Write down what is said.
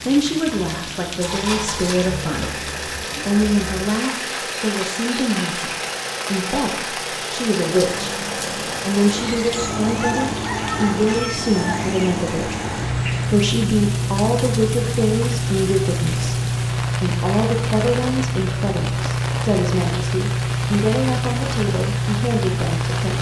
Then she would laugh like the very spirit of fun. Only in her laugh there was something magic. In fact, she was a witch. And when she bewitched one brother, he very soon had another witch. For she beat all the wicked fairies in wickedness, and all the clever ones in cleverness, said His Majesty, and getting up on the table, he handed them to him.